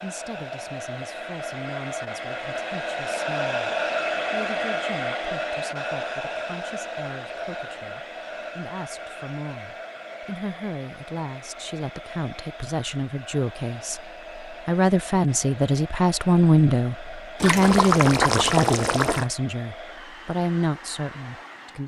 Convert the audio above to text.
Instead of dismissing his fulsome nonsense with a contemptuous smile, Lady Georgina picked herself up with a conscious air of coquetry, and asked for more. In her hurry, at last, she let the Count take possession of her jewel case. I rather fancy that as he passed one window, he handed it in to the shabby-looking passenger, but I am not certain.